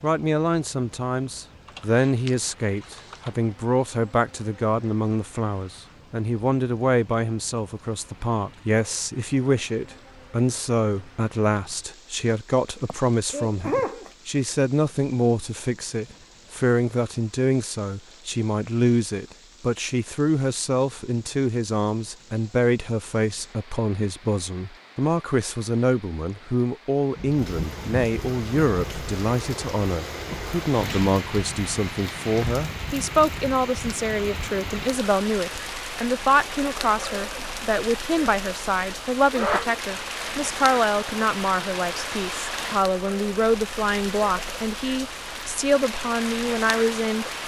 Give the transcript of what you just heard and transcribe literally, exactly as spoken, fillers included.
write me a line sometimes." Then he escaped, having brought her back to the garden among the flowers. And he wandered away by himself across the park. Yes, if you wish it. And so, at last, she had got a promise from him. She said nothing more to fix it, fearing that in doing so she might lose it. But she threw herself into his arms and buried her face upon his bosom. The Marquis was a nobleman whom all England, nay, all Europe, delighted to honour. Could not the Marquis do something for her? He spoke in all the sincerity of truth, and Isabel knew it, and the thought came across her that with him by her side, her loving protector, Miss Carlyle could not mar her life's peace. Paula, when we rode the flying block, and he stealed upon me when I was in